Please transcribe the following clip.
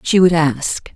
she would ask.